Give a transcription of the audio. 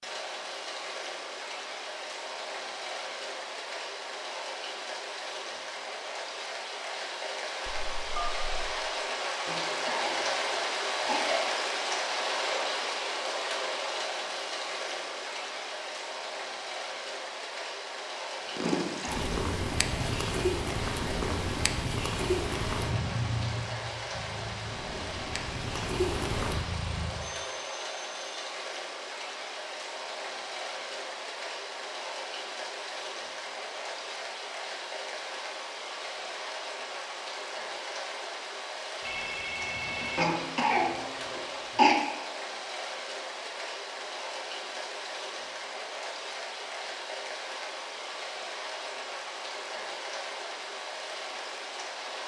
(no speech)